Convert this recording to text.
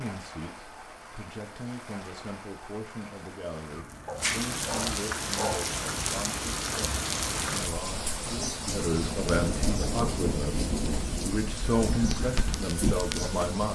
15 seats, projecting from the central portion of the gallery, unlit walls of bronze and large letters of antique aqueducts, which so impressed themselves on my mind.